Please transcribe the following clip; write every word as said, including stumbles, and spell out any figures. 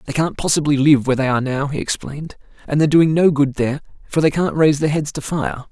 They can't possibly live where they are now, he explained, and they're doing no good there, for they can't raise their heads to fire.